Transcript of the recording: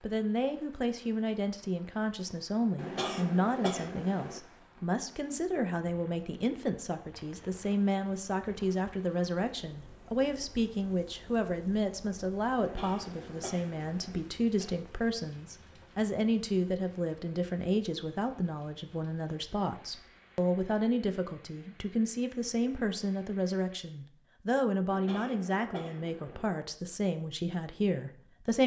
But then they who place human identity in consciousness only, and not in something else, must consider how they will make the infant Socrates the same man with Socrates after the resurrection, a way of speaking which whoever admits must allow it possible for the same man to be two distinct persons, as any two that have lived in different ages without the knowledge of one another's thoughts, will without any difficulty to conceive the same person at the resurrection, though in a body not exactly in make or parts the same which he had here, the same